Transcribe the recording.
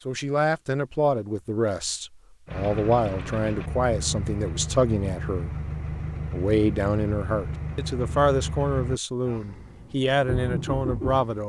So she laughed and applauded with the rest, all the while trying to quiet something that was tugging at her, way down in her heart. To the farthest corner of the saloon, he added in a tone of bravado,